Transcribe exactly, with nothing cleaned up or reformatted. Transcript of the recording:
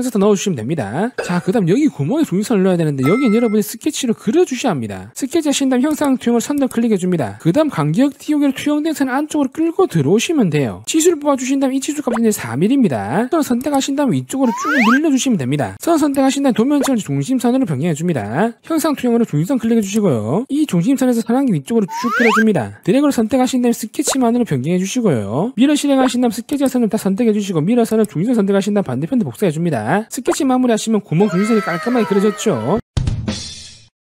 더 넣어주시면 됩니다. 자, 그 다음 여기 구멍에 중심선을 넣어야 되는데 여기는 여러분이 스케치로 그려주셔야 합니다. 스케치 하신 다음 형상 투영을 선택 클릭해줍니다. 그 다음 간격 티오개로 투영된 선 안쪽으로 끌고 들어오시면 돼요. 치수를 뽑아주신 다음 이 치수 값은 이제 사 밀리미터입니다. 선을 선택하신 다음 위쪽으로 쭉 늘려주시면 됩니다. 선 선택하신 다음 도면체를 중심선으로 변경해줍니다. 형상 투영으로 중심선 클릭해주시고요. 이 중심선에서 선한기 위쪽으로 쭉 그려줍니다. 드래그를 선택하신 다음 스케치만으로 변경해주시고요. 미러 실행하신 다음 스케치 선을 다 선택해주시고 미러선은 중심선 선택하신 다음 반대편도 복사해줍니다. 스케치 마무리하시면 구멍 중심선이 깔끔하게 그려졌죠.